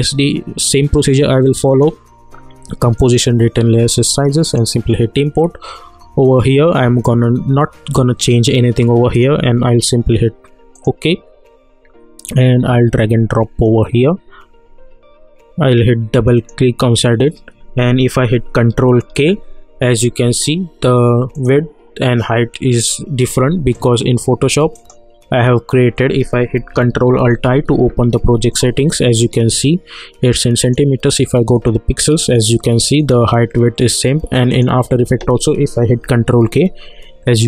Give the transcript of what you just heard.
the same procedure I will follow. Composition, return layers, sizes, and simply hit import. Over here I'm not gonna change anything over here, and I'll simply hit OK, and I'll drag and drop over here. I'll hit double click inside it, and if I hit Ctrl K, as you can see the width and height is different because in Photoshop I have created, if I hit Ctrl Alt I to open the project settings, as you can see it's in centimeters. If I go to the pixels, as you can see the height width is same, and in After Effects also if I hit Ctrl K, as you